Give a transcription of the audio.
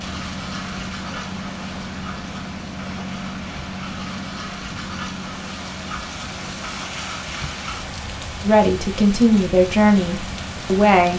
ready to continue their journey away.